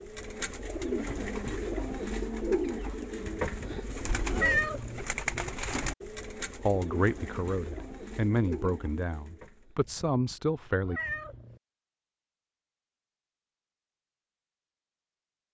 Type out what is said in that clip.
All greatly corroded, and many broken down, but some still fairly